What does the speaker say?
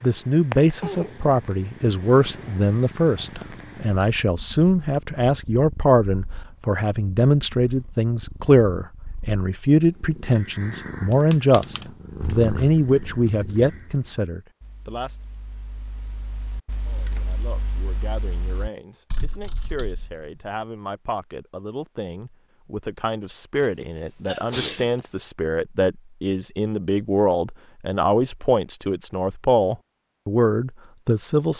This new basis of property is worse than the first, and I shall soon have to ask your pardon for having demonstrated things clearer, and refuted pretensions more unjust than any which we have yet considered. The last... when I looked, you were gathering your reins. Isn't it curious, Harry, to have in my pocket a little thing with a kind of spirit in it that understands the spirit that is in the big world and always points to its North Pole? The word, the civil